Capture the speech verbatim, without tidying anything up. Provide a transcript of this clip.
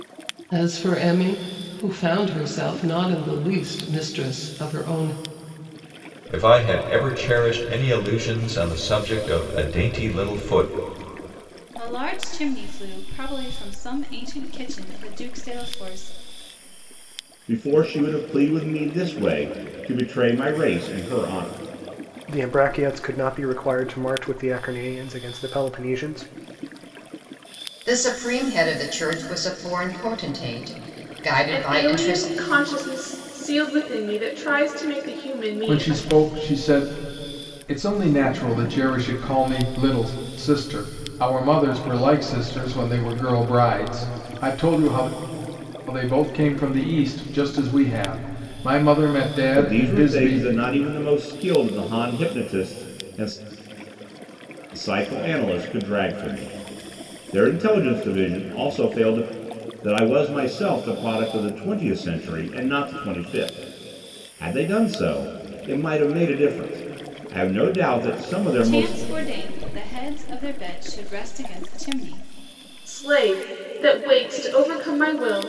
As for Emmy, who found herself not in the least mistress of her own. If I had ever cherished any illusions on the subject of a dainty little foot. A large chimney flue, probably from some ancient kitchen of the Duke's Sales Force. Before she would have pleaded with me this way to betray my race and her honor. The Ambraciots could not be required to march with the Acarnanians against the Peloponnesians. The supreme head of the church was a foreign potentate, guided by interest. Consciousness sealed within me that tries to make the human me. When she spoke, she said, "It's only natural that Jerry should call me little sister. Our mothers were like sisters when they were girl brides. I've told you how they both came from the East, just as we have. My mother met Dad." But these were things that not even the most skilled of the Han hypnotists and psychoanalysts could drag from me. Their intelligence division also failed to that I was myself the product of the twentieth century and not the twenty-fifth. Had they done so, it might have made a difference. I have no doubt that some of their most... Chance ordained that the heads of their beds should rest against the chimney. Slave that waits to overcome my will